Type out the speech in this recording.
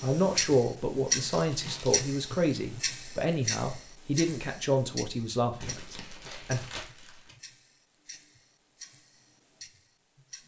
I'm not sure but what the scientists thought he was crazy, but anyhow, he didn't catch on to what he was laughing at.